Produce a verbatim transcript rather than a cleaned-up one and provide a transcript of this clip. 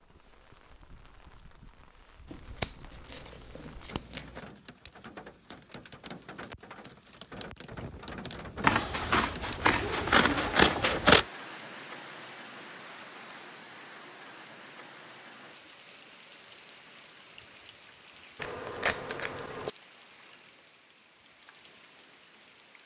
(no speech)